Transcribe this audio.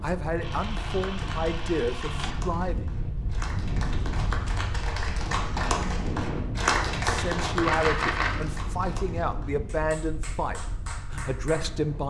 I've had unformed ideas of striving, sensuality, and fighting out the abandoned fight addressed in by